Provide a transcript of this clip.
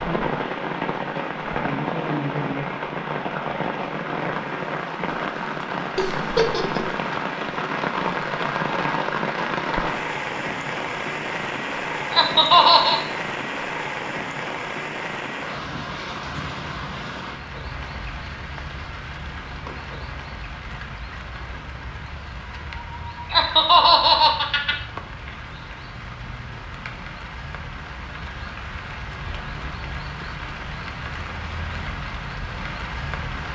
(no speech)